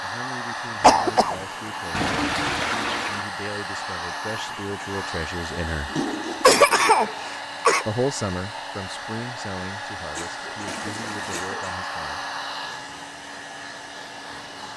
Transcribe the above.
Harmony between Harmony's wealthy approach, and he daily discovered fresh spiritual treasures in her. The whole summer, from spring sowing to harvest, he was busy with the work on his farm.